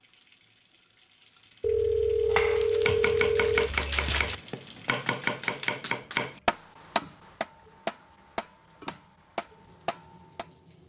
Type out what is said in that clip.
(no speech)